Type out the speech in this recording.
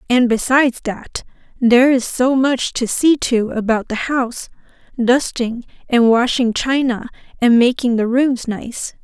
And besides that, there is so much to see to about the house, dusting and washing china and making the rooms nice.